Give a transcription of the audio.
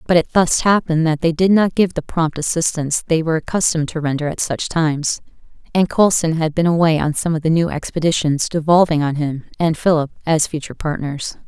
but it thus happened that they did not give the prompt assistance they were accustomed to render at such times. And Coulson had been away on some of the new expeditions devolving on him and Philip as future partners.